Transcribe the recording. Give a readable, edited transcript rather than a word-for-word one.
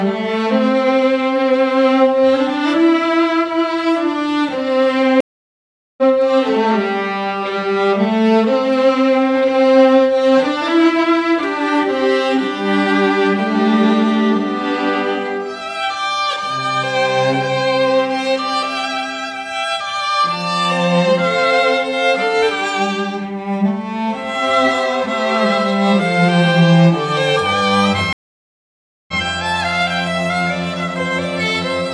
(no speech)